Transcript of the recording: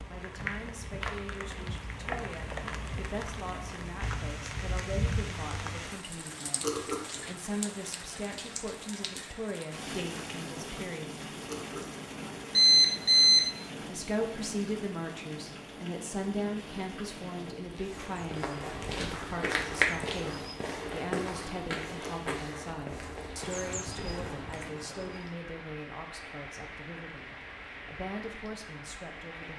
By the time speculators reached Pretoria, the best lots in that place had already been bought by the company's men, and some of the substantial fortunes of Victoria dated from this period. The scout preceded the marchers, and at sundown, camp was formed in a big triangle with the parts of the stockade, the animals tethered and hobbled inside. Stories told that as they slowly made their way in ox carts up the riverbank, a band of horsemen swept over the